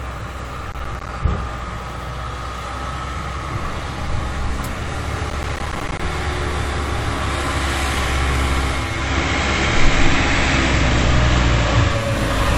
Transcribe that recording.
(no speech)